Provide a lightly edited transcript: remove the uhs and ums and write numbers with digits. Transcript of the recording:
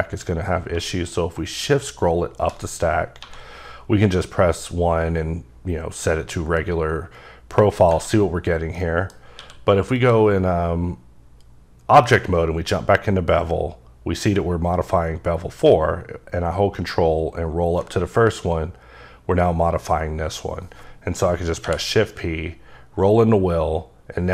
it's going to have issues. So if we shift scroll it up the stack, we can just press 1 and, you know, set it to regular profile, see what we're getting here. But if we go in object mode and we jump back into bevel, we see that we're modifying bevel 4, and I hold control and roll up to the first one, we're now modifying this one. And so I can just press Shift P, roll in the wheel,